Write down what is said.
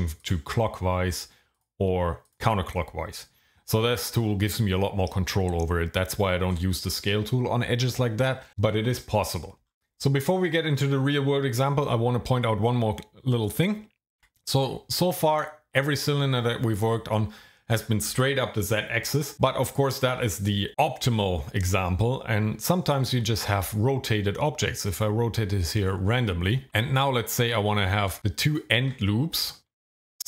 to clockwise or counterclockwise. So this tool gives me a lot more control over it. That's why I don't use the scale tool on edges like that, but it is possible. So before we get into the real world example, I want to point out one more little thing. So far, every cylinder that we've worked on has been straight up the Z-axis, but of course that is the optimal example, and sometimes you just have rotated objects. If I rotate this here randomly, and now let's say I want to have the two end loops